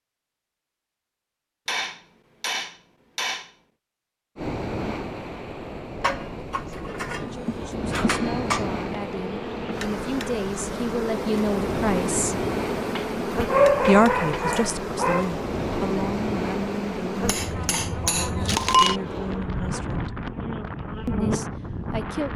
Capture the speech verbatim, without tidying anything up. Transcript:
Introductions to small John, adding, in a few days he will let you know the price. The arcade was just across the room. A long, rambling building with a large, weird Roman restaurant. In this, I killed